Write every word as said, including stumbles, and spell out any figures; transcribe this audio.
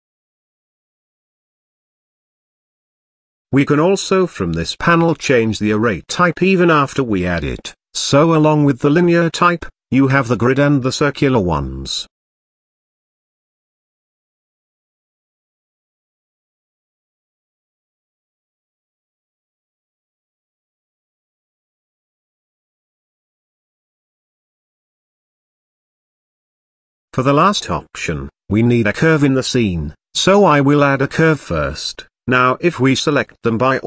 We can also from this panel change the array type even after we add it, so along with the linear type, you have the grid and the circular ones. For the last option, we need a curve in the scene, so I will add a curve first. Now if we select them by